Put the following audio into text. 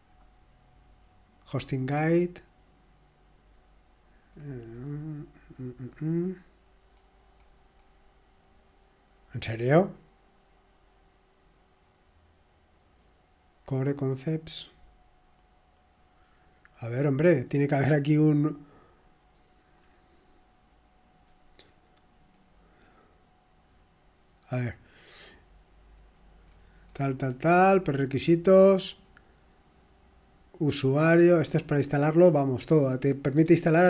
Hosting Guide. ¿En serio? Core Concepts. A ver, hombre, tiene que haber aquí un... A ver. Tal, prerequisitos. Usuario. Esto es para instalarlo. Vamos, todo. Te permite instalar